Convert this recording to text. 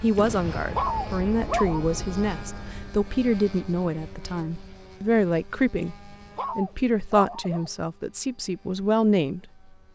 He was on guard, for in that tree was his nest, though Peter didn't know it at the time. Very like creeping, and Peter thought to himself that Seep Seep was well named.